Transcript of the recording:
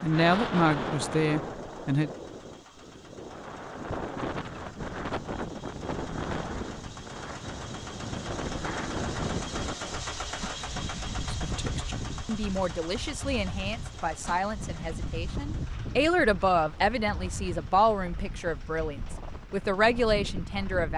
And now that Margaret was there and had... be more deliciously enhanced by silence and hesitation? Eilert above evidently sees a ballroom picture of brilliance, with the regulation tender of